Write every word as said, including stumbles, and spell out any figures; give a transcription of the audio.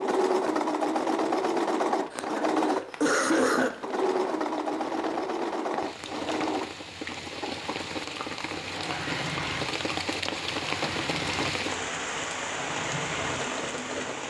(no speech)